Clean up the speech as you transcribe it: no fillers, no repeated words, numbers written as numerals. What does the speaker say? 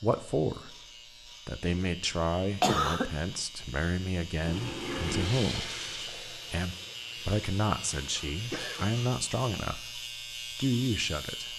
What for? That they may try and repent to marry me again, and to whom? But I cannot, said she. I am not strong enough. Do you shut it.